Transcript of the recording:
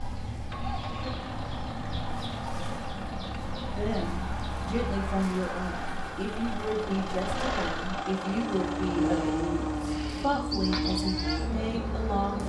Then, gently from your own, if you would be just to him, if you would be obedient, thoughtfully as he may along